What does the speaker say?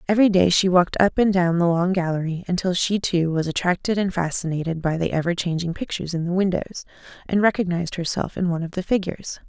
Every day she walked up and down the long gallery until she too was attracted and fascinated by the ever-changing pictures in the windows, and recognized herself in one of the figures.